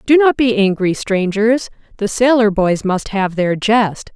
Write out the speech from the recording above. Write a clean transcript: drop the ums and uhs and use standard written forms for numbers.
Do not be angry, strangers. The sailor boys must have their jest.